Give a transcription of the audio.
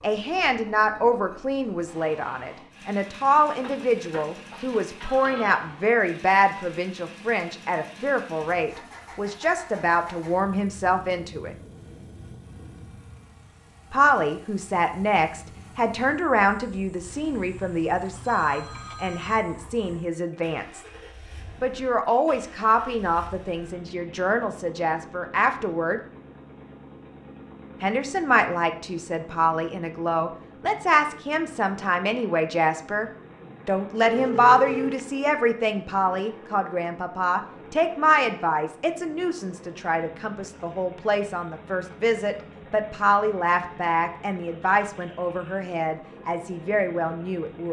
A hand not over clean was laid on it, and a tall individual, who was pouring out very bad provincial French at a fearful rate, was just about to worm himself into it. Polly, who sat next, had turned around to view the scenery from the other side and hadn't seen his advance. "But you are always copying off the things into your journal," said Jasper, "afterward." "Henderson might like to," said Polly in a glow. "Let's ask him sometime anyway, Jasper." "Don't let him bother you to see everything, Polly," called Grandpapa. "Take my advice. It's a nuisance to try to compass the whole place on the first visit." But Polly laughed back, and the advice went over her head, as he very well knew it would.